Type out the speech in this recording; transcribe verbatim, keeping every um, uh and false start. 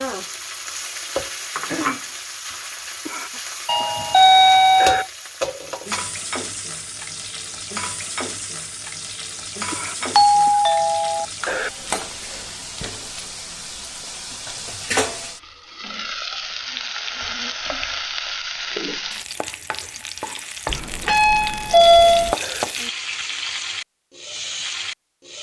(no speech)